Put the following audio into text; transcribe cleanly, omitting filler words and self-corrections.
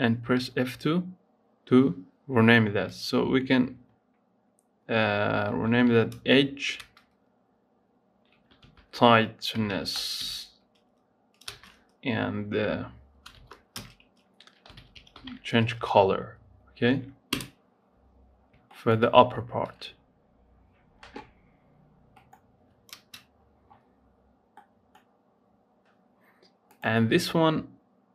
and press F2 to rename that. So we can rename that edge tightness, and change color, okay, for the upper part. And this one